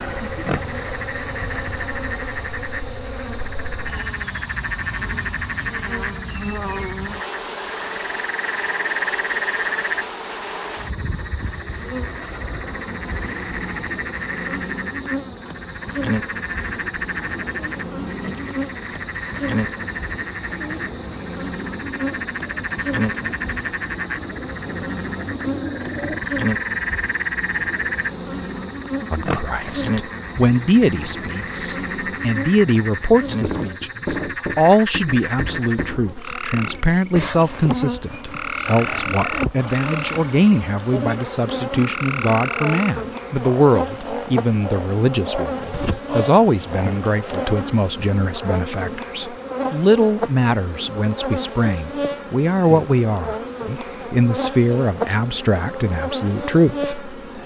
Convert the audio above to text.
When deity speaks, and deity reports the speeches, all should be absolute truth, transparently self-consistent. Else what advantage or gain have we by the substitution of God for man? But the world, even the religious world, has always been ungrateful to its most generous benefactors. Little matters whence we sprang. We are what we are, in the sphere of abstract and absolute truth.